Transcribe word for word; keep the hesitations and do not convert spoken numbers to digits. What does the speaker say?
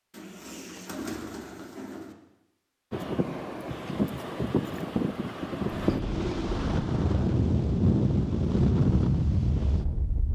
(no speech)